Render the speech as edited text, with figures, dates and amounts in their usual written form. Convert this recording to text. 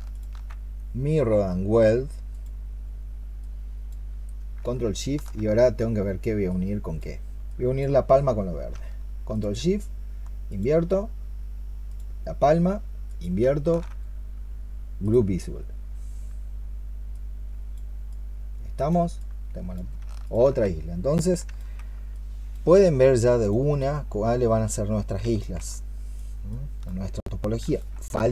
Mirror and Weld, Control Shift, y ahora tengo que ver qué voy a unir con qué. Voy a unir la palma con lo verde. Control Shift, invierto, la palma, invierto, Group Visible. ¿Estamos? Tenemos otra isla. Entonces, pueden ver ya de una cuáles van a ser nuestras islas en nuestra topología. Falta